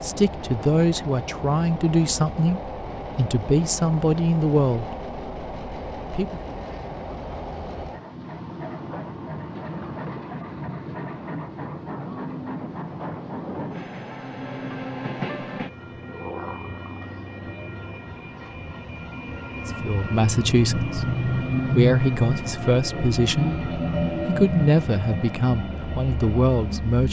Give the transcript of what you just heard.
Stick to those who are trying to do something and to be somebody in the world. People Massachusetts, where he got his first position, he could never have become one of the world's most